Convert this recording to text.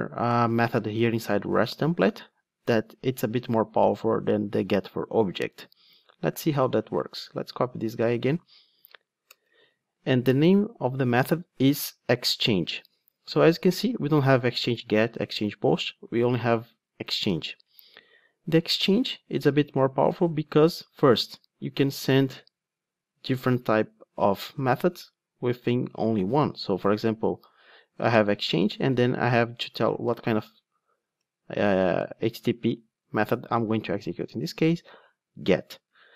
method here inside REST template that it's a bit more powerful than the get for object. Let's see how that works. Let's copy this guy again. And the name of the method is exchange. So as you can see, we don't have exchange get, exchange post, we only have exchange. The exchange is a bit more powerful because first, you can send different type of methods within only one. So for example, I have exchange and then I have to tell what kind of HTTP method I'm going to execute. In this case, get.